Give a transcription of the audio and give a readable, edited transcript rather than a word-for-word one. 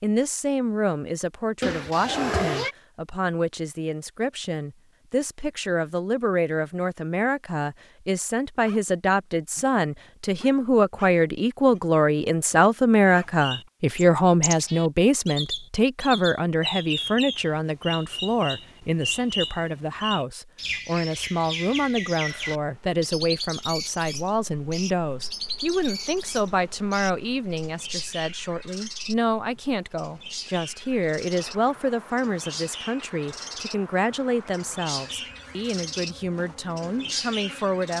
In this same room is a portrait of Washington, upon which is the inscription, "This picture of the liberator of North America is sent by his adopted son to him who acquired equal glory in South America." If your home has no basement, take cover under heavy furniture on the ground floor in the center part of the house, or in a small room on the ground floor that is away from outside walls and windows. "You wouldn't think so by tomorrow evening," Esther said shortly. "No, I can't go." Just here, it is well for the farmers of this country to congratulate themselves. In a good-humored tone, coming forward